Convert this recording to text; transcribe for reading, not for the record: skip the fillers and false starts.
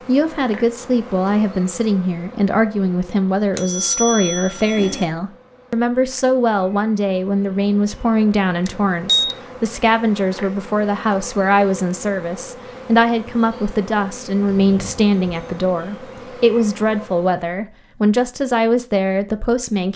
You have had a good sleep while I have been sitting here and arguing with him whether it was a story or a fairy tale. I remember so well one day when the rain was pouring down in torrents. The scavengers were before the house where I was in service, and I had come up with the dust and remained standing at the door. It was dreadful weather, when just as I was there, the postman